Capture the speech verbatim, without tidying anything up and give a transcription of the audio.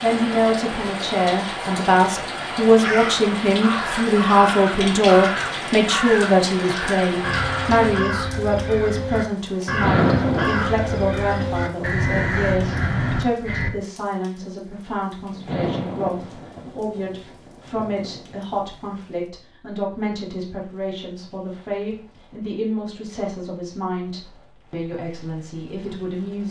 Then he knelt upon a chair, and Bast, who was watching him through the half-open door, made sure that he was praying. Marius, who had always present to his mind the inflexible grandfather of his own years, interpreted this silence as a profound concentration of wrath, obviated from it a hot conflict, and augmented his preparations for the fray in the inmost recesses of his mind. Your Excellency, if it would amuse